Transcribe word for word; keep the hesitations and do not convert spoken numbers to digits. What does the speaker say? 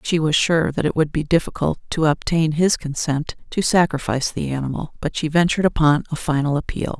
She was sure that it would be difficult to obtain his consent to sacrifice the animal, but she ventured upon a final appeal.